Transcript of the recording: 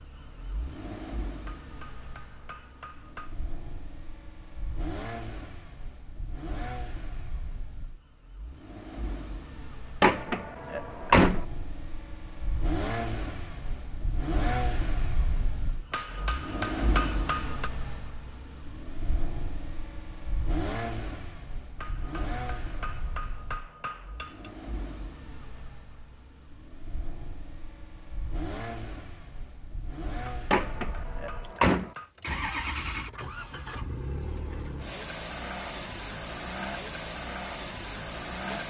(no speech)